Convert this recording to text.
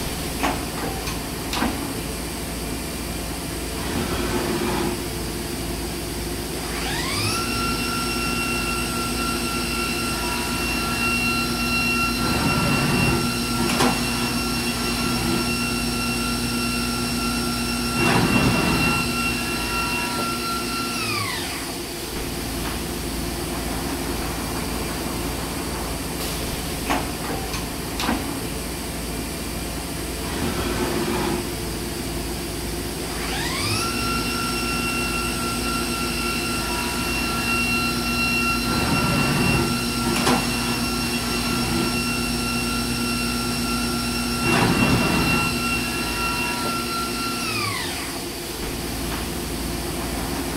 (no speech)